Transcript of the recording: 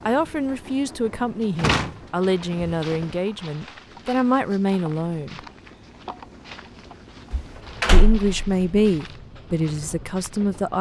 I often refused to accompany him, alleging another engagement, that I might remain alone. The English may be, but it is the custom of the